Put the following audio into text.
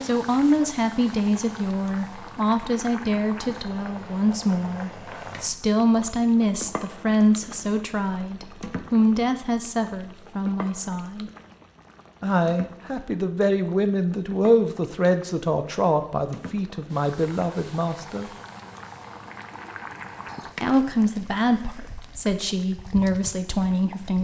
So on those happy days of yore, oft as I dare to dwell once more, still must I miss the friends so tried, whom death has severed from my side. Aye, happy the very women that wove the threads that are trod by the feet of my beloved master. Now comes the bad part, said she, nervously twining her fingers.